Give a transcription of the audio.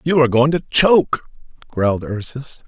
You are going to choke, growled Ursus.